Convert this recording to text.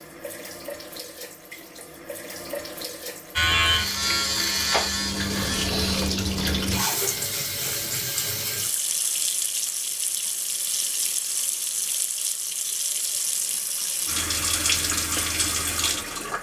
(no speech)